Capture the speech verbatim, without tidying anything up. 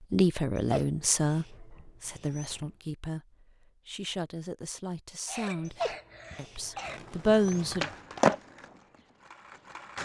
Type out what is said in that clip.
"Leave her alone, sir," said the restaurant keeper. "She shudders at the slightest sound." Oops. The bones had